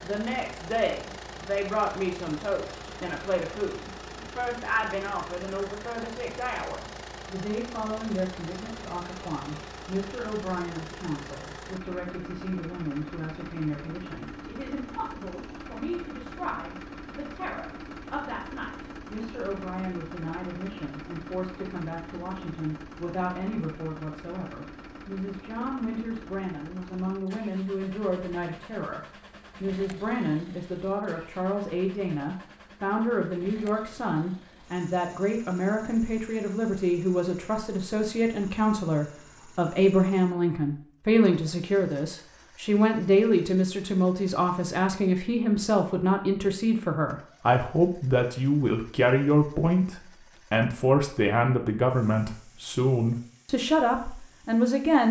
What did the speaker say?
The next day, they brought me some toast and a plate of food. First, I'd been offered in over 36 hours. The day following their commitment to Occoquan, Mr. O'Brien's counsel was directed to see the women to ascertain their condition. It is impossible for me to describe the terror of that night. Mr. O'Brien was denied admission and forced to come back to Washington without any report whatsoever. Mrs. John Winters Brannan was among the women who endured the night of terror. Mrs. Brannan is the daughter of Charles A. Dana, founder of the New York Sun, and that great American patriot of liberty who was a trusted associate and counselor of Abraham Lincoln. Failing to secure this, she went daily to Mr. Tumulty's office asking if he himself would not intercede for her. I hope that you will carry your point and force the hand of the government soon to shut up, and was again